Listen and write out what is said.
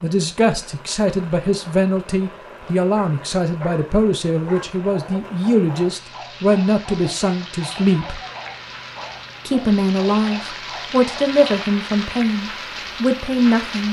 the disgust excited by his vanity, the alarm excited by the policy of which he was the eulogist, were not to be sung to sleep. Keep a man alive, or to deliver him from pain, would pay nothing